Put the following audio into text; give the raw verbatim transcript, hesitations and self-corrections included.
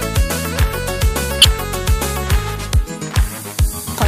(no speech)